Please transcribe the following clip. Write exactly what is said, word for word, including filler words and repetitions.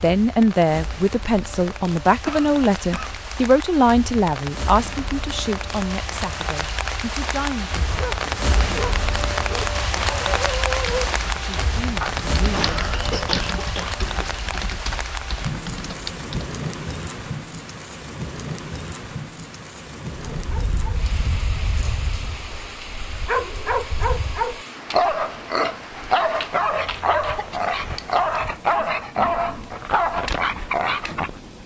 Then and there, with a pencil, on the back of an old letter, he wrote a line to Larry, asking him to shoot on next Saturday, and to dine with him. She seemed to read him.